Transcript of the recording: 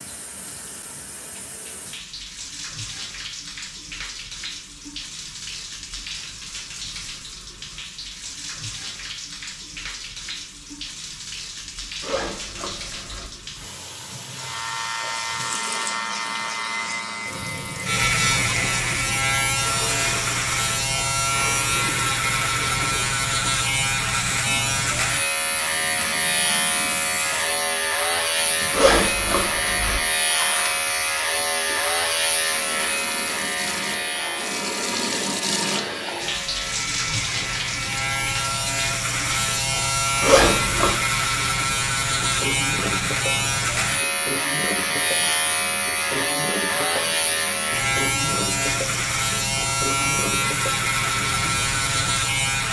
(no speech)